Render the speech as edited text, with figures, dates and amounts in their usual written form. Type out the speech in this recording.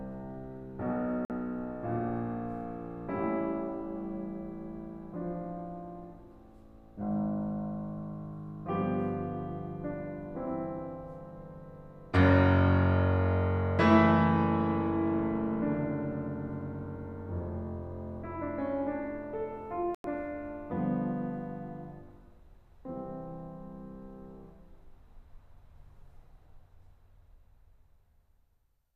(no speech)